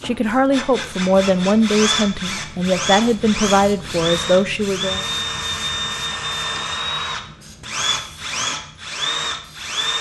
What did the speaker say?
She could hardly hope for more than one day's hunting, and yet that had been provided for as though she were there.